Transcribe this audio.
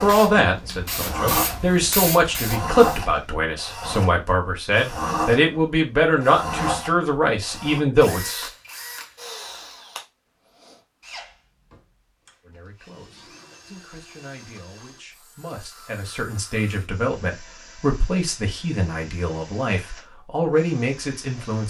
For all that, said Sancho, there is so much to be clipped about Duenas. So my barber said that it will be better not to stir the rice, even though it's ordinary clothes. It's a Christian ideal which must, at a certain stage of development, replace the heathen ideal of life, already makes its influence